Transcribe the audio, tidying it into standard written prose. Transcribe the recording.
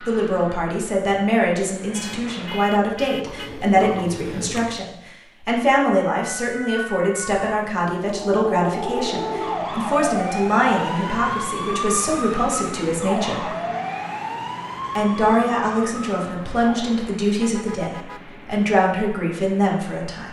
The Liberal Party said that marriage is an institution quite out of date and that it needs reconstruction. And family life certainly afforded Stepan Arkadyevich little gratification and forced him into lying and hypocrisy, which was so repulsive to his nature. And Darya Alexandrovna plunged into the duties of the day and drowned her grief in them for a time.